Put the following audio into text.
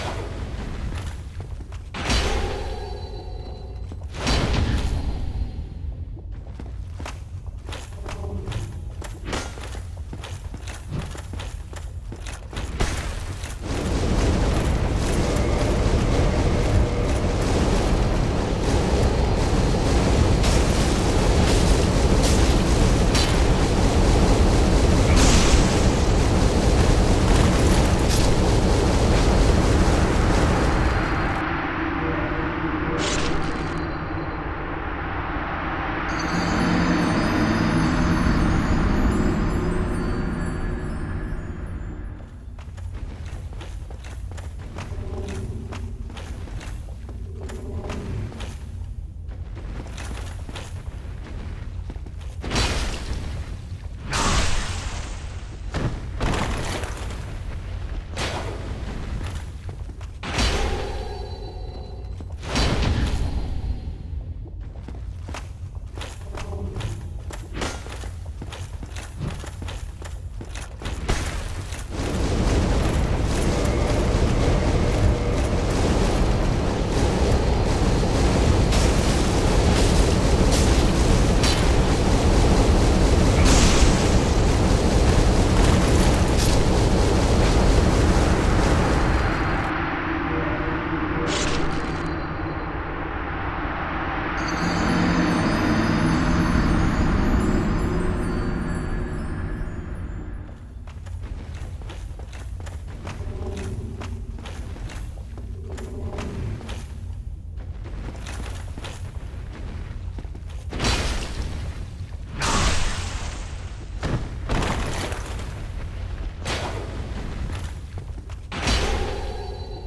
(no speech)